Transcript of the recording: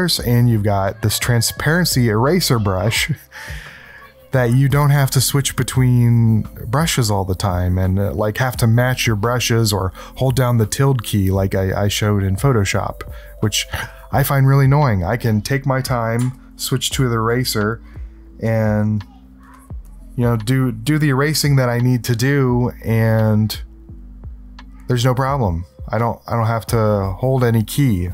and you've got this transparency eraser brush that you don't have to switch between brushes all the time and like have to match your brushes or hold down the tilde key like I showed in Photoshop, which I find really annoying. I can take my time, switch to the eraser, and you know, do the erasing that I need to do, and there's no problem. I don't have to hold any key.